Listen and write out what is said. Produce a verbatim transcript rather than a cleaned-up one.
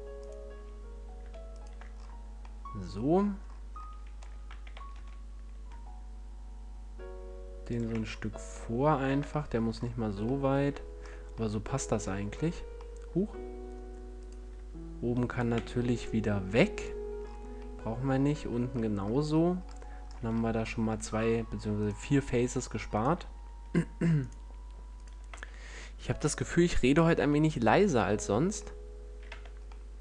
So. Den so ein Stück vor einfach. Der muss nicht mal so weit. Aber so passt das eigentlich. Huch. Oben kann natürlich wieder weg. Brauchen wir nicht. Unten genauso. Dann haben wir da schon mal zwei bzw. vier Faces gespart. Ich habe das Gefühl, ich rede heute ein wenig leiser als sonst.